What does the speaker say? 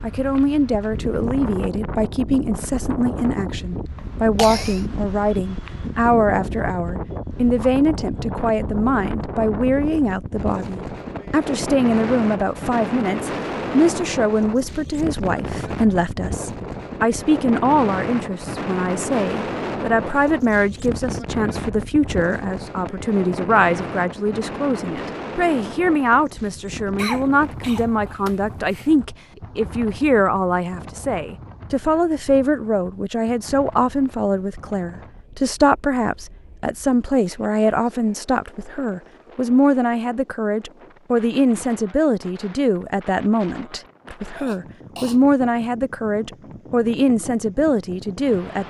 I could only endeavor to alleviate it by keeping incessantly in action, by walking or riding, hour after hour, in the vain attempt to quiet the mind by wearying out the body. After staying in the room about 5 minutes, Mr. Sherwin whispered to his wife and left us. I speak in all our interests when I say that a private marriage gives us a chance for the future, as opportunities arise, of gradually disclosing it. Pray, hear me out, Mr. Sherman. You will not condemn my conduct, I think, if you hear all I have to say. To follow the favorite road which I had so often followed with Clara, to stop perhaps at some place where I had often stopped with her, was more than I had the courage or the insensibility to do at that moment. With her was more than I had the courage or the insensibility to do at